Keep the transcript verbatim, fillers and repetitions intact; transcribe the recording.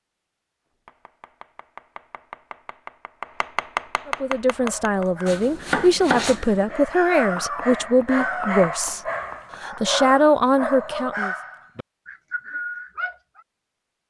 With a different style of living, we shall have to put up with her airs, which will be worse. The shadow on her countenance